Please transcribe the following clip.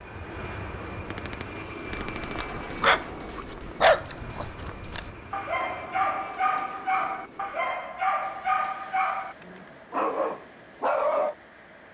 (no speech)